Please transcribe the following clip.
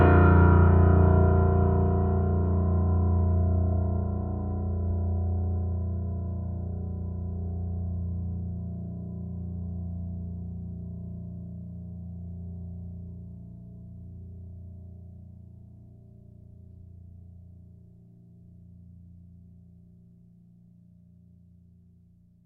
(no speech)